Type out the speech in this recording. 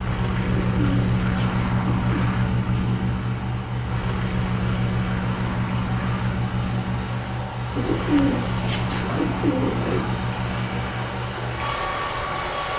(no speech)